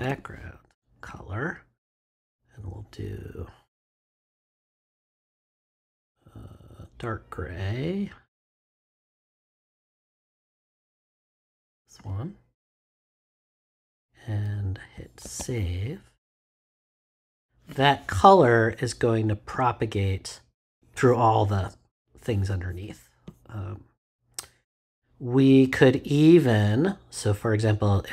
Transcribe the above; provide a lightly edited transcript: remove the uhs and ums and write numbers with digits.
background color, and we'll do dark gray. This one. And hit save. That color is going to propagate through all the things underneath. We could even, so for example,